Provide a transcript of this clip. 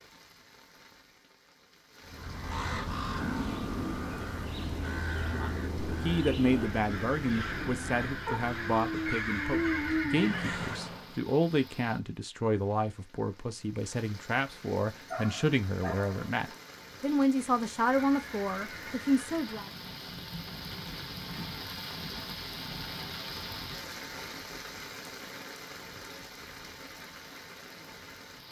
He that made the bad bargain was said to have bought the pig and poke. Gamekeepers do all they can to destroy the life of poor Pussy by setting traps for her and shooting her wherever met. Then Wendy saw the shadow on the floor, looking so black.